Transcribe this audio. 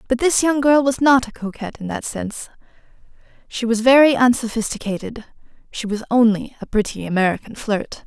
But this young girl was not a coquette in that sense. She was very unsophisticated. She was only a pretty American flirt.